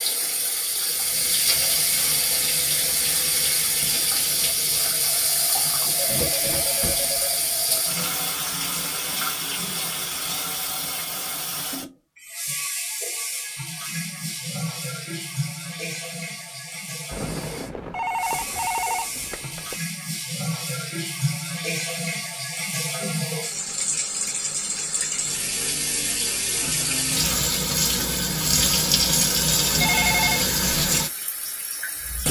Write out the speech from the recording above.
(no speech)